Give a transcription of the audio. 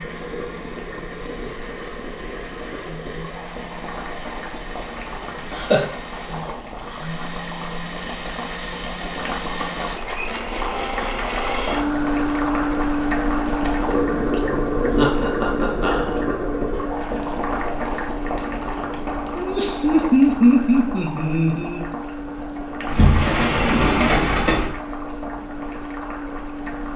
(no speech)